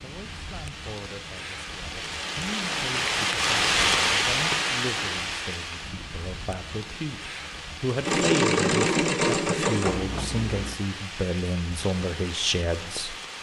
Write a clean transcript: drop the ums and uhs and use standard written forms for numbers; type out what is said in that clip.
For example, that I just living people of faculty who had played with the few single-seat Berlins under his sheds.